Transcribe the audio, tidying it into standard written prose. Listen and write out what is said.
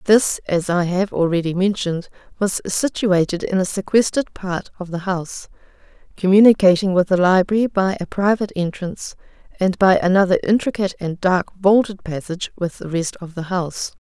This, as I have already mentioned, was situated in a sequestered part of the house, communicating with the library by a private entrance and by another intricate and dark vaulted passage with the rest of the house.